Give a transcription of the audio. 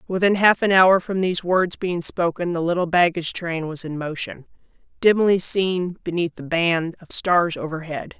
Within half an hour from these words being spoken, the little baggage train was in motion, dimly seen beneath the band of stars overhead.